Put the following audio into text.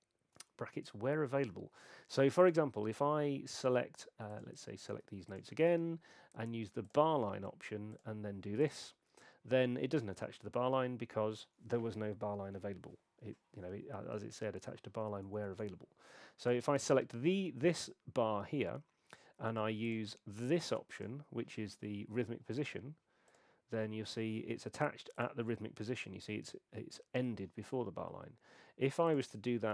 brackets where available. So for example, if I select, let's say select these notes again and use the bar line option and then do this, then it doesn't attach to the bar line because there was no bar line available. As it said, attach to bar line where available. So if I select this bar here and I use this option, which is the rhythmic position, then you'll see it's attached at the rhythmic position. You see it's ended before the bar line. If I was to do that